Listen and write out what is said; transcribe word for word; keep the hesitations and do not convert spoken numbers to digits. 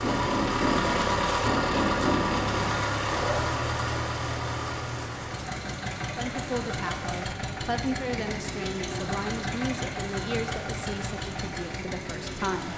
Plentiful the cackle, pleasanter than the strains, sublime as music in the ears that receive such a tribute for the first time.